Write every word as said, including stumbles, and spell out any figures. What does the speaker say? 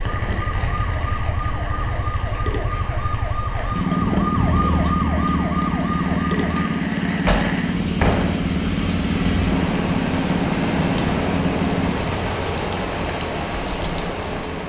(no speech)